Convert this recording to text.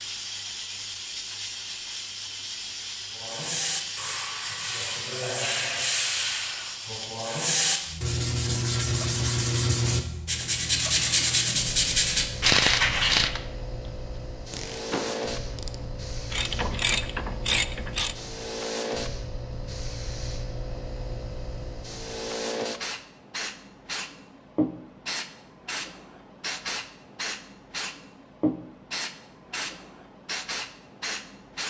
(no speech)